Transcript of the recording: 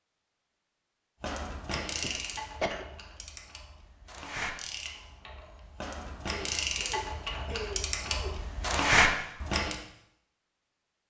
(no speech)